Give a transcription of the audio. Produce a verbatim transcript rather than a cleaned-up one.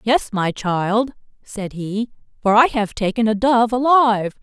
"Yes, my child," said he, "for I have taken a dove alive,